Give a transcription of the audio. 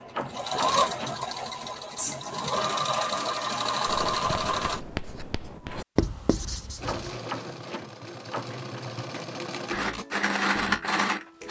(no speech)